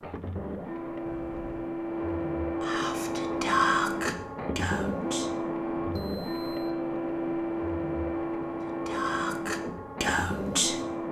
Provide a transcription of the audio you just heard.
After dark, goat. Dark goat.